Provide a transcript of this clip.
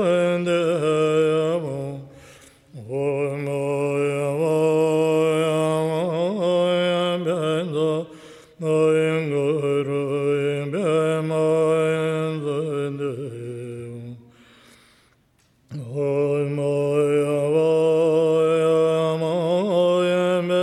(no speech)